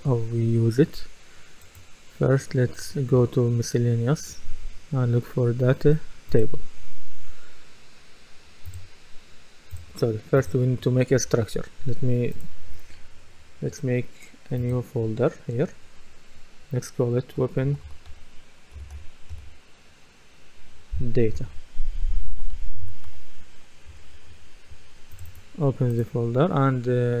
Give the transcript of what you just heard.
or we use it. First, let's go to miscellaneous and look for data table. So first we need to make a structure. Let's make a new folder here. Let's call it weapon data. Open the folder and